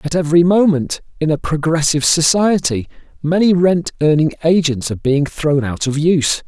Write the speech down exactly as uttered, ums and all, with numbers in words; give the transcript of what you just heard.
At every moment, in a progressive society, many rent-earning agents are being thrown out of use.